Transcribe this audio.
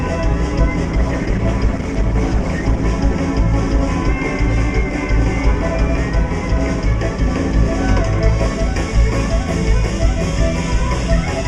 (no speech)